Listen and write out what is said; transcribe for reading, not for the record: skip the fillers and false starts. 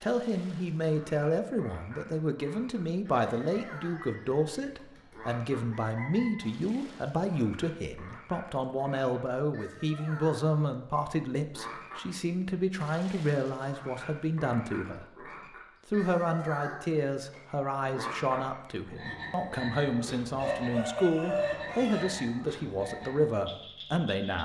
Tell him he may tell everyone that they were given to me by the late Duke of Dorset, and given by me to you, and by you to him. Propped on one elbow, with heaving bosom and parted lips, she seemed to be trying to realize what had been done to her. Through her undried tears, her eyes shone up to him. Not come home since afternoon school, they had assumed that he was at the river, and they now